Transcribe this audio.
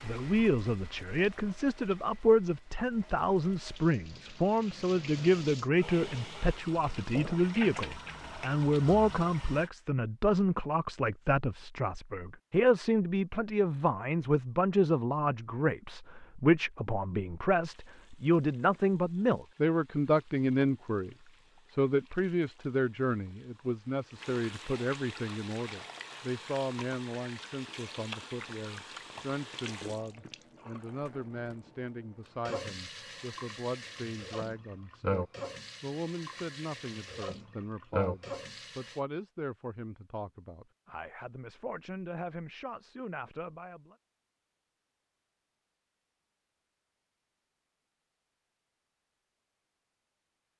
The wheels of the chariot consisted of upwards of 10,000 springs, formed so as to give the greater impetuosity to the vehicle, and were more complex than a dozen clocks like that of Strasbourg. Here seemed to be plenty of vines with bunches of large grapes, which, upon being pressed, yielded nothing but milk. They were conducting an inquiry, so that previous to their journey it was necessary to put everything in order. They saw a man lying senseless on the footway, drenched in blood, and another man standing beside him with a blood-stained rag on his head. The woman said nothing at first, then replied, "But what is there for him to talk about?" "I had the misfortune to have him shot soon after by a blood..."